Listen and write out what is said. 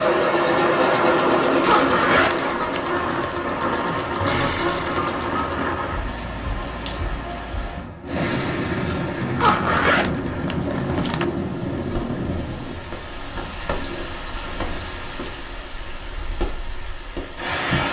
(no speech)